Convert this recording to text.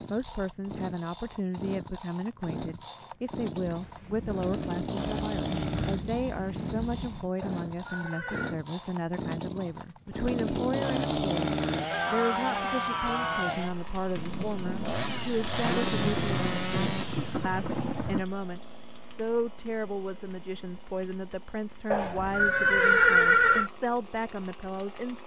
Most persons have an opportunity of becoming acquainted, if they will, with the lower classes of Ireland, as they are so much employed among us in domestic service and other kinds of labor. Between employer and employee, there is not sufficient pains taken on the part of the former to establish a mutual understanding. Thus, in a moment, so terrible was the magician's poison that the prince turned white as the driven snow, and fell back on the pillows in